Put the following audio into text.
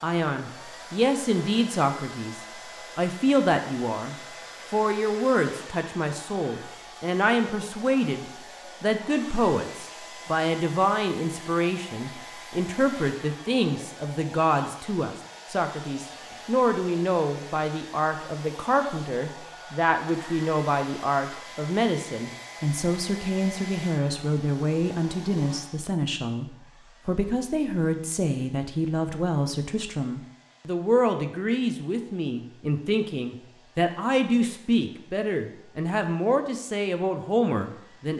Ion: Yes, indeed, Socrates. I feel that you are, for your words touch my soul, and I am persuaded that good poets, by a divine inspiration, interpret the things of the gods to us. Socrates: Nor do we know by the art of the carpenter that which we know by the art of medicine. And so Sir Kay and Sir Gaheris rode their way unto Dinas the seneschal, for because they heard say that he loved well Sir Tristram. The world agrees with me in thinking that I do speak better and have more to say about Homer than